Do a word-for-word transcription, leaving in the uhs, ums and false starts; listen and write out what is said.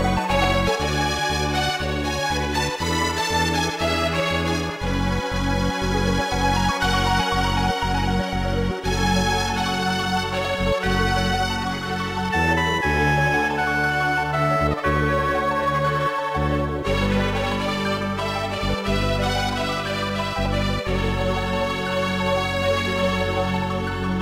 (no speech)